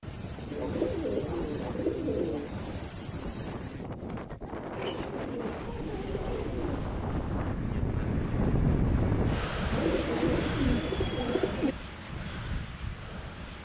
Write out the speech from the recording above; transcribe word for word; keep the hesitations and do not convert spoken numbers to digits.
(no speech)